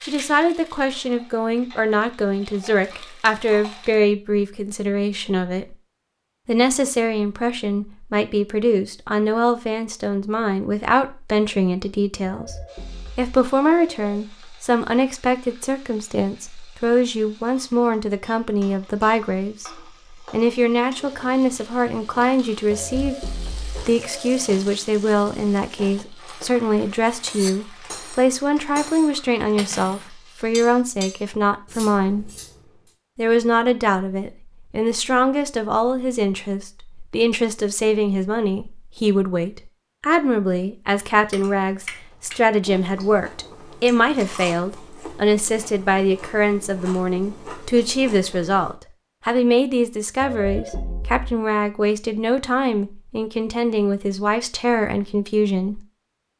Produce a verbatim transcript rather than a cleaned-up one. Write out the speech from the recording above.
He decided the question of going or not going to Zurich after a very brief consideration of it. The necessary impression might be produced on Noel Vanstone's mind without venturing into details. If before my return, some unexpected circumstance throws you once more into the company of the Bygraves, and if your natural kindness of heart inclines you to receive the excuses which they will, in that case, certainly address to you, place one trifling restraint on yourself, for your own sake, if not for mine. There was not a doubt of it. In the strongest of all his interest, the interest of saving his money, he would wait. Admirably, as Captain Wragge's stratagem had worked, it might have failed, unassisted by the occurrence of the morning, to achieve this result. Having made these discoveries, Captain Wragge wasted no time in contending with his wife's terror and confusion.